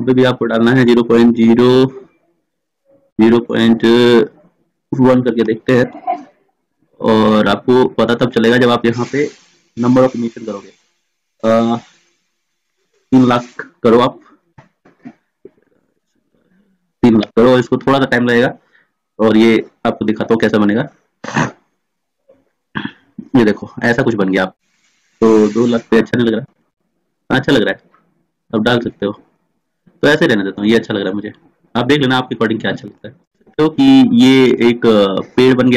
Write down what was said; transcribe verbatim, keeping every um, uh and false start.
तो भी आपको डालना है zero point zero zero point one करके देखते हैं, और आपको पता तब चलेगा जब आप यहाँ पे नंबर ऑफ इमिशन करोगे। आ, तीन लाख करो आप, तीन लाख करो, इसको थोड़ा सा टाइम लगेगा और ये आपको दिखाता हूँ कैसा बनेगा। ये देखो ऐसा कुछ बन गया। आप तो दो लाख पे अच्छा नहीं लग रहा, अच्छा लग रहा है, अब डाल सकते हो। तो ऐसे रहने देता हूँ, ये अच्छा लग रहा है मुझे। आप देख लेना आपके अकॉर्डिंग क्या अच्छा लगता है। तो कि ये एक पेड़ बन गया।